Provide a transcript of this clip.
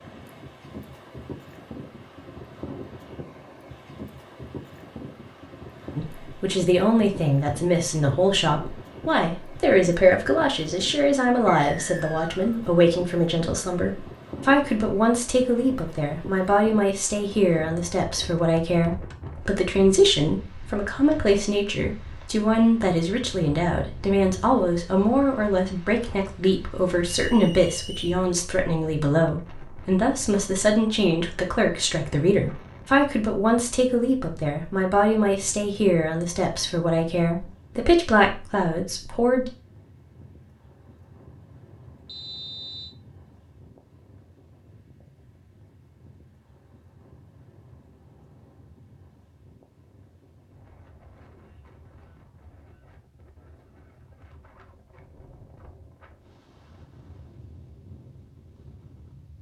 Which is the only thing that's amiss in the whole shop. Why, there is a pair of galoshes, as sure as I'm alive, said the watchman, awaking from a gentle slumber. If I could but once take a leap up there, my body might stay here on the steps for what I care. But the transition from a commonplace nature to one that is richly endowed demands always a more or less breakneck leap over a certain abyss which yawns threateningly below. And thus must the sudden change with the clerk strike the reader. If I could but once take a leap up there, my body might stay here on the steps for what I care. The pitch-black clouds poured